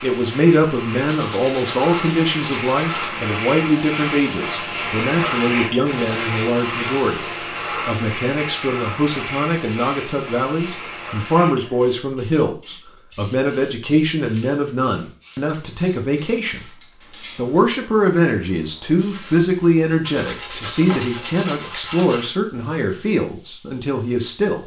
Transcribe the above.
It was made up of men of almost all conditions of life and of widely different ages, though naturally with young men in a large majority, of mechanics from the Housatonic and Naugatuck valleys, and farmers' boys from the hills, of men of education and men of none, enough to take a vacation. The worshipper of energy is too physically energetic to see that he cannot explore certain higher fields until he is still.